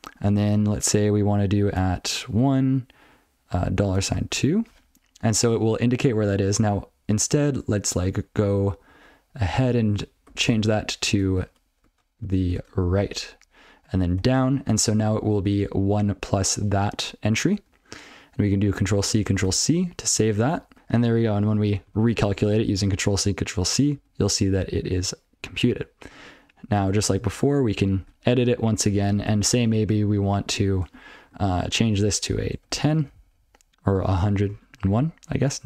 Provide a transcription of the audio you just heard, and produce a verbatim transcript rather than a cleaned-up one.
And then let's say we want to do at one, uh, dollar sign two. And so it will indicate where that is. Now, instead, let's like go ahead and change that to the right and then down. And so now it will be one plus that entry. And we can do control C, control C to save that. And there we go. And when we recalculate it using control C, control C, you'll see that it is computed. Now, just like before, we can edit it once again and say maybe we want to uh, change this to a ten or one hundred and one, I guess.